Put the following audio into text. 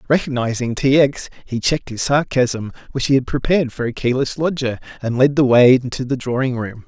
Recognizing TX, he checked his sarcasm, which he had prepared for a keyless lodger, and led the way into the drawing room.